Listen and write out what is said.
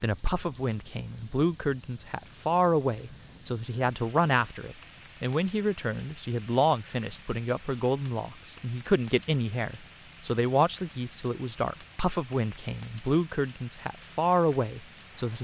Then a puff of wind came and blew Curdken's hat far away, so that he had to run after it. And when he returned, she had long finished putting up her golden locks, and he couldn't get any hair. So they watched the geese till it was dark. Puff of wind came and blew Curdken's hat far away, so that